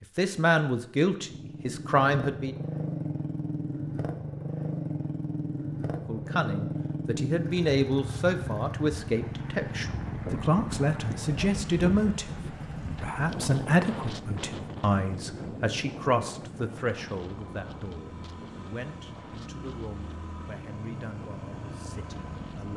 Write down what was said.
If this man was guilty, his crime had been cunning that he had been able so far to escape detection. The clerk's letter suggested a motive, perhaps an adequate motive. Eyes as she crossed the threshold of that door and went into the room where Henry Dunbar was sitting.